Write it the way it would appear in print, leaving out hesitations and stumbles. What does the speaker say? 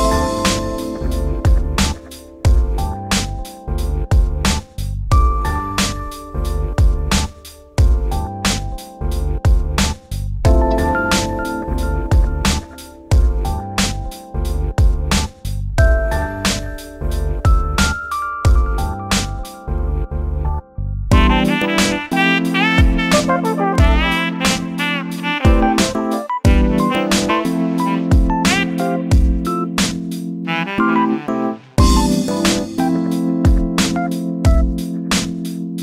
(no speech)